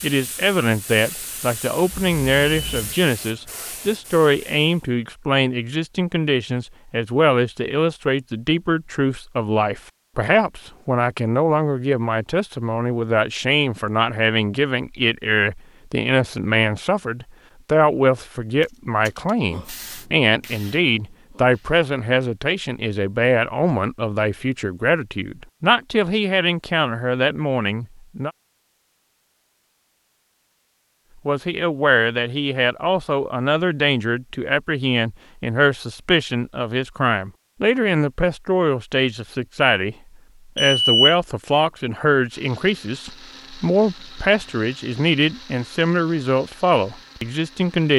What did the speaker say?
It is evident that, like the opening narratives of Genesis, this story aimed to explain existing conditions as well as to illustrate the deeper truths of life. Perhaps when I can no longer give my testimony without shame for not having given it ere the innocent man suffered, thou wilt forget my claim, and, indeed, thy present hesitation is a bad omen of thy future gratitude. Not till he had encountered her that morning was he aware that he had also another danger to apprehend in her suspicion of his crime. Later in the pastoral stage of society, as the wealth of flocks and herds increases, more pasturage is needed and similar results follow. Existing conditions